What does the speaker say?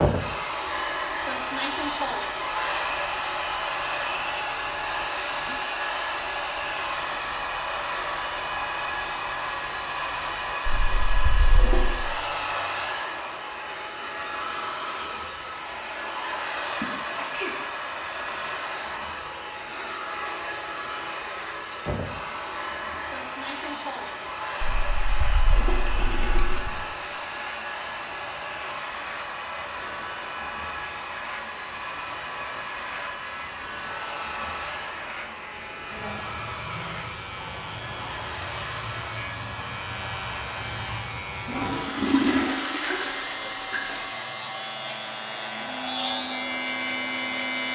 So it's nice and cold. So it's nice and cold.